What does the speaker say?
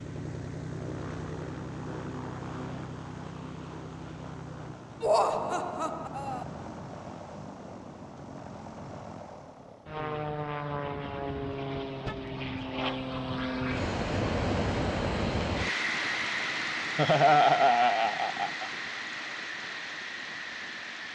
(no speech)